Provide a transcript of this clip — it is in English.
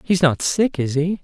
He's not sick, is he?